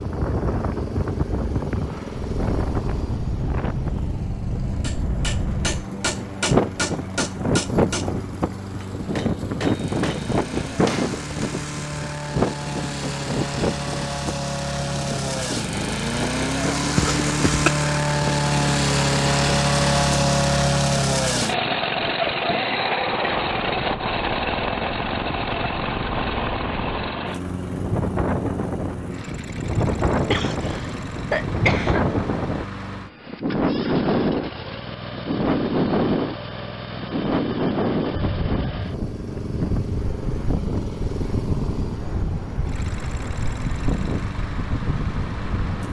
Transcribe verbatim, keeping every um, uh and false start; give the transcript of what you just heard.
(no speech)